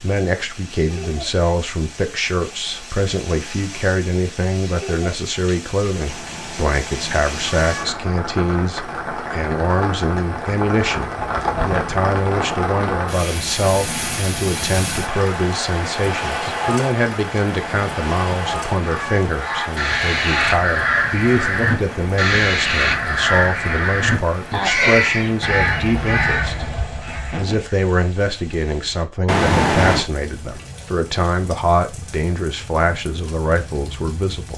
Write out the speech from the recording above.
Men extricated themselves from thick shirts. Presently few carried anything but their necessary clothing, blankets, haversacks, canteens, and arms and ammunition. He had time in which to wonder about himself and to attempt to probe his sensations. The men had begun to count the miles upon their fingers, and they grew tired. The youth looked at the men nearest him and saw, for the most part, expressions of deep interest, as if they were investigating something that had fascinated them. For a time, the hot, dangerous flashes of the rifles were visible.